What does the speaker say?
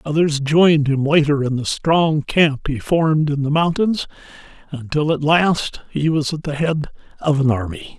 Others joined him later in the strong camp he formed in the mountains, until at last he was at the head of an army.